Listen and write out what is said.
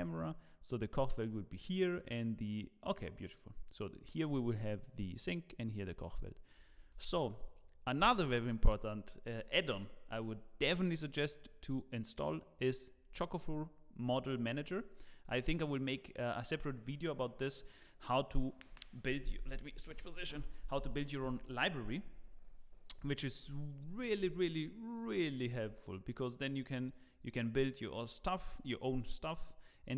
camera. So the Koch Welt would be here, and the, okay, beautiful. So here we will have the sink, and here the Koch Welt. So another very important add-on I would definitely suggest to install is Chocoflow Model Manager. I think I will make a separate video about this, how to build, let me switch position, how to build your own library, which is really helpful, because then you can build your own stuff, and